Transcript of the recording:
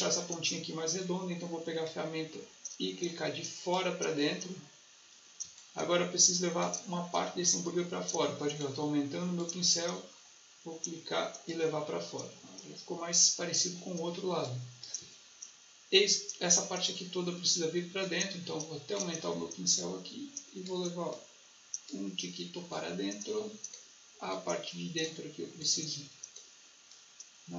essa pontinha aqui mais redonda, então vou pegar a ferramenta e clicar de fora para dentro. Agora eu preciso levar uma parte desse hambúrguer para fora. Pode ver, eu estou aumentando o meu pincel, vou clicar e levar para fora. Ele ficou mais parecido com o outro lado. Essa parte aqui toda precisa vir para dentro, então eu vou até aumentar o meu pincel aqui e vou levar um tiquito para dentro. A parte de dentro aqui eu preciso